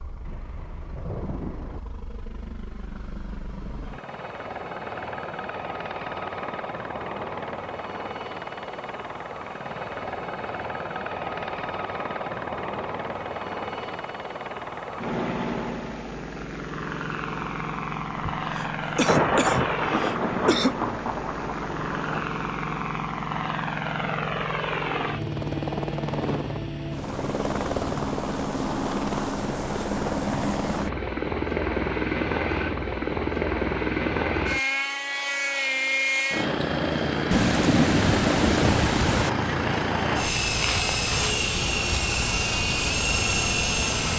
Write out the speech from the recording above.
(no speech)